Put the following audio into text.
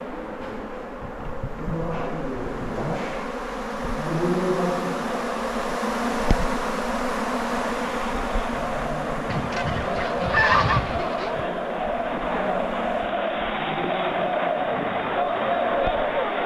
(no speech)